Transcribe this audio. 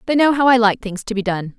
They know how I like things to be done.